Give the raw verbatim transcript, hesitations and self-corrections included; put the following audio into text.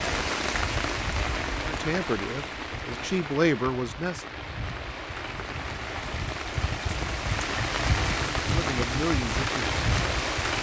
tampered with, as cheap labor was necessary. Living of millions of people.